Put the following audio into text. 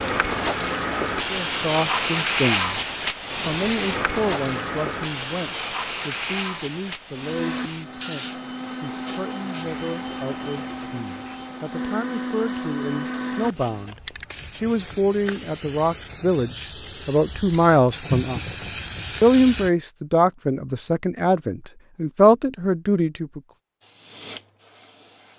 Frosting down. How many poor ones Russians went to see beneath the Lord's tent, whose curtain never outward seen. At the time referred to in Snowbound, she was bordering at the Rocks village, about 2 miles from us. Billy embraced the doctrine of the Second Advent and felt it her duty to proclaim